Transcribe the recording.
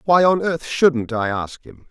Why on earth shouldn't I ask him?